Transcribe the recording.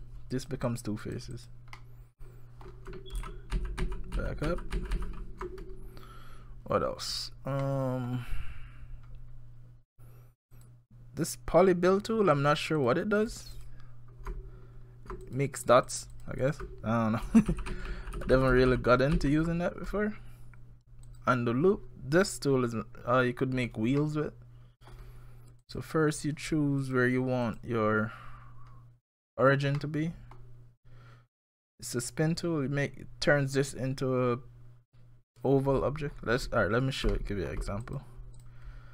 This becomes 2 faces. Back up. What else? This poly build tool, I'm not sure what it does. Makes dots, I guess. I don't know. I never really got into using that before. And the loop, this tool is you could make wheels with. So first you choose where you want your origin to be. It's a spin tool. It turns this into a oval object. Let me show it. Give you an example.